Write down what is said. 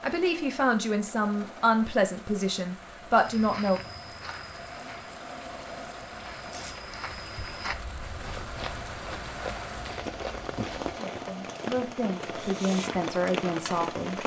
I believe he found you in some unpleasant position, but do not know. No thanks, began Spencer again softly.